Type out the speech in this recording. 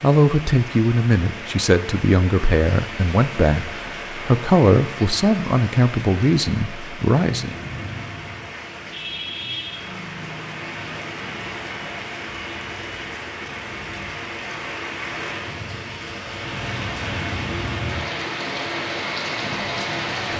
"I'll overtake you in a minute," she said to the younger pair, and went back, her color, for some unaccountable reason, rising.